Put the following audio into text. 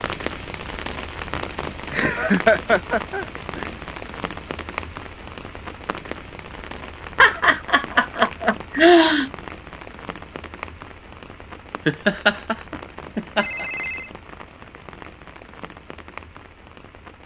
(no speech)